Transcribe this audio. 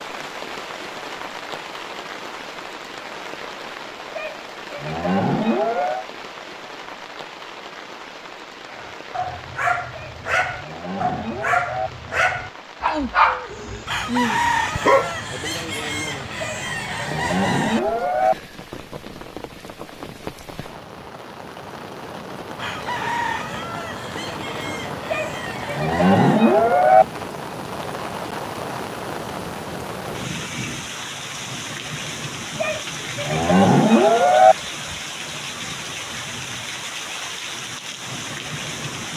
(no speech)